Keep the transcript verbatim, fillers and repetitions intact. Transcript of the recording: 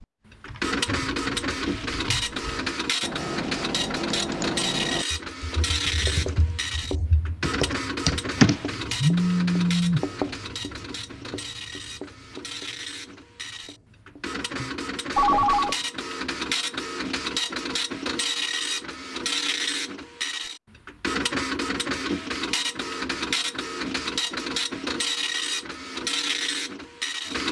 (no speech)